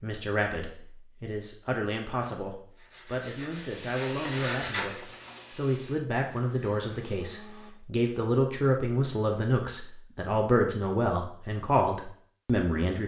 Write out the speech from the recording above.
"Mr. Rapid, it is utterly impossible, but if you insist I will loan you a Latin book." So he slid back one of the doors of the case, gave the little chirruping whistle of the knooks that all birds know well, and called: "Memory and Repose."